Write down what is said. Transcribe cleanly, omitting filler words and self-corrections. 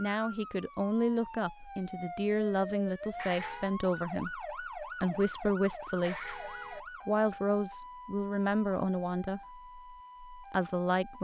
Now he could only look up into the dear loving little face bent over him, and whisper wistfully, "Wild Rose will remember Onawandah," as the light